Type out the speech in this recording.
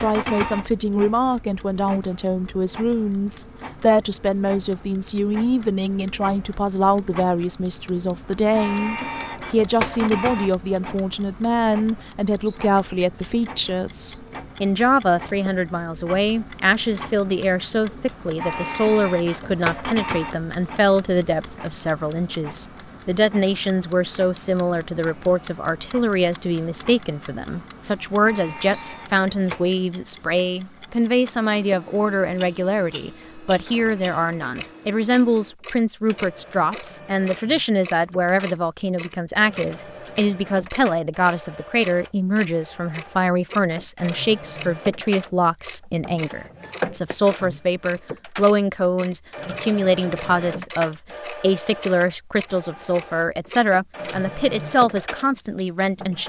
Bryce made some fitting remark and went out and home to his rooms, there to spend most of the ensuing evening in trying to puzzle out the various mysteries of the day. He had just seen the body of the unfortunate man, and had looked carefully at the features. In Java, 300 miles away, ashes filled the air so thickly that the solar rays could not penetrate them and fell to the depth of several inches. The detonations were so similar to the reports of artillery as to be mistaken for them. Such words as jets, fountains, waves, spray convey some idea of order and regularity, but here there are none. It resembles Prince Rupert's drops, and the tradition is that wherever the volcano becomes active, it is because Pele, the goddess of the crater, emerges from her fiery furnace and shakes her vitreous locks in anger. Lots of sulfurous vapor, glowing cones, accumulating deposits of acicular crystals of sulfur, etc., and the pit itself is constantly rent and